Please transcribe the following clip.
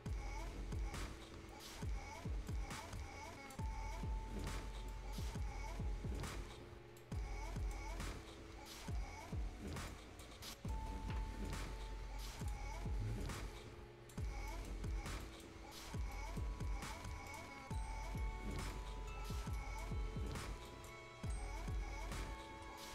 (no speech)